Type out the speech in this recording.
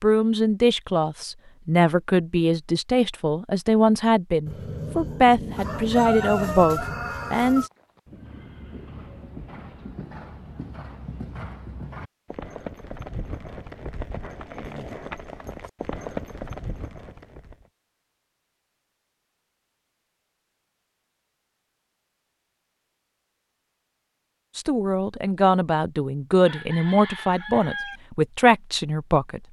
brooms and dishcloths never could be as distasteful as they once had been, for Beth had presided over both, and the world and gone about doing good in a mortified bonnet, with tracts in her pocket.